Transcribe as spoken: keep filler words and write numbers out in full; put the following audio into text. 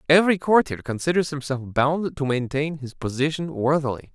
Every courtier considers himself bound to maintain his position worthily.